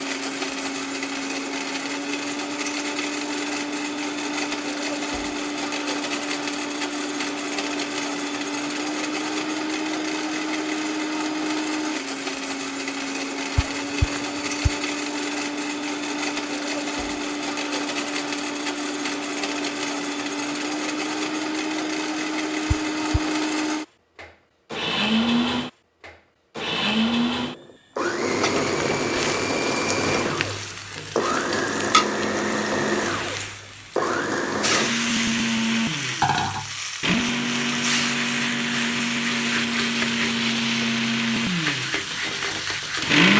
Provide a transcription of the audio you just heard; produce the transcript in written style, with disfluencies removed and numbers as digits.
(no speech)